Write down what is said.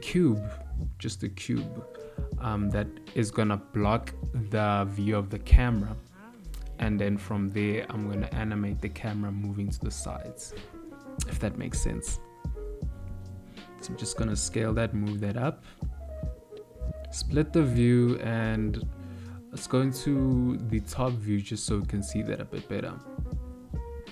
cube, just a cube that is gonna block the view of the camera, and then from there I'm gonna animate the camera moving to the sides, if that makes sense. So I'm just gonna scale that, move that up, split the view, and let's go into the top view just so we can see that a bit better.